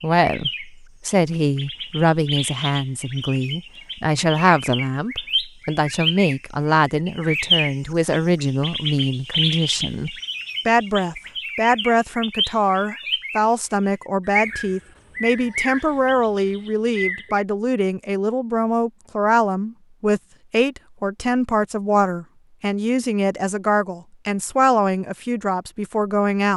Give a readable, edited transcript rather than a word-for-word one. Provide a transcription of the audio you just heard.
"Well," said he, rubbing his hands in glee, "I shall have the lamp, and I shall make Aladdin return to his original mean condition." Bad breath from catarrh, foul stomach, or bad teeth may be temporarily relieved by diluting a little bromochloralum with 8 or 10 parts of water and using it as a gargle, and swallowing a few drops before going out.